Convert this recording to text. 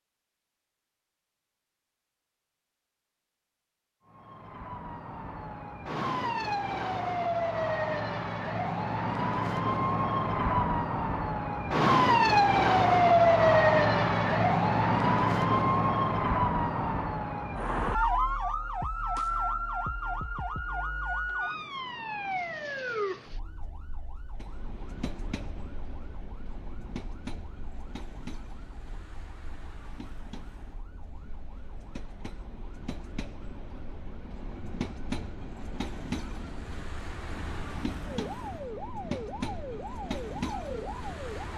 (no speech)